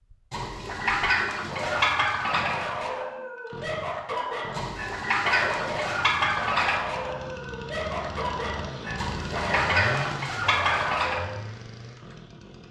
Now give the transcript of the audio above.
(no speech)